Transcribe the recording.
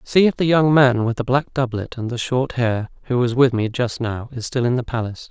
See if the young man with the black doublet and the short hair, who was with me just now, is still in the palace.